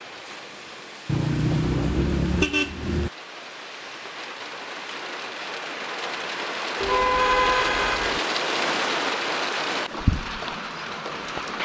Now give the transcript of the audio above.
(no speech)